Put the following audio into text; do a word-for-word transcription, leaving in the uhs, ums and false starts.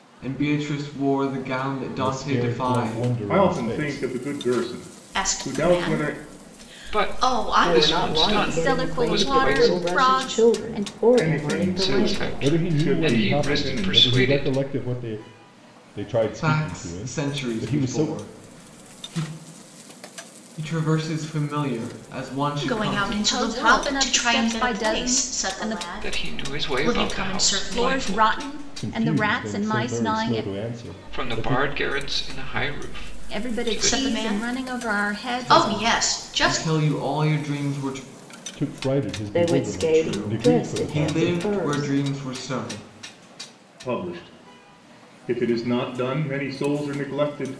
And Beatrice wore the gown that Dante defied. I often think of the good Gerson, Asked who doubts whether... But oh, I was not lying. Cellar full of water, frogs, and anything since whether he knew what he was and he recollected what they they tried speaking to him. Centuries he was before. So he traverses familiar as one should going out into the world to try and get a place, said the lad. That he knew his way about the house. Floors rotten, and the rats and mice gnawing it. From the barred garrets in the high roof. Everybody except the man running over our heads. Oh yes, just tell you all your dreams were true. Took fright at his they went skating. He lived where dreams were sown. Published. If it is not done, many souls are neglected.